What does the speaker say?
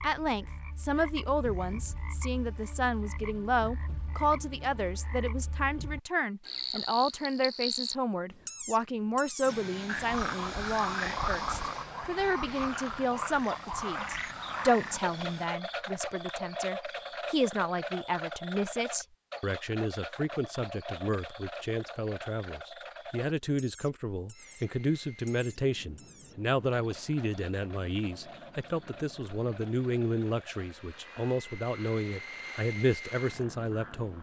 At length, some of the older ones, seeing that the sun was getting low, called to the others that it was time to return, and all turned their faces homeward, walking more soberly and silently along than at first, for they were beginning to feel somewhat fatigued. "Don't tell him, then," whispered the tempter. "He is not likely ever to miss it." Direction is a frequent subject of mirth with chance fellow travelers. The attitude is comfortable and conducive to meditation, and now that I was seated and at my ease, I felt that this was one of the New England luxuries which, almost without knowing it, I had missed ever since I left home.